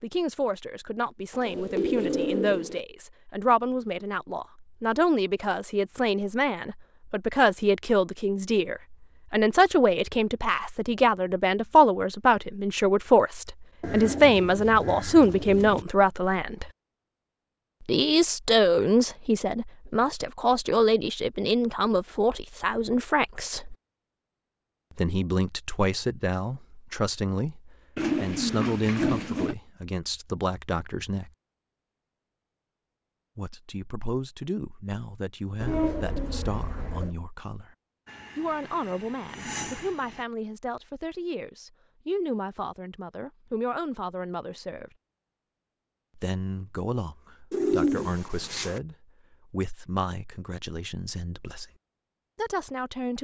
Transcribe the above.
The king's foresters could not be slain with impunity in those days, and Robin was made an outlaw, not only because he had slain his man, but because he had killed the king's deer. And in such a way it came to pass that he gathered a band of followers about him in Sherwood Forest, and his fame as an outlaw soon became known throughout the land. "These stones," he said, "must have cost your ladyship an income of 40,000 francs." Then he blinked twice at Dal, trustingly, and snuggled in comfortably against the Black Doctor's neck. "What do you propose to do now that you have that star on your collar?" "You are an honorable man, with whom my family has dealt for 30 years. You knew my father and mother, whom your own father and mother served." "Then go along," Dr. Arnquist said, "with my congratulations and blessing." Let us now turn to